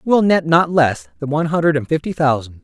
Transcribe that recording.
will net not less than $150,000.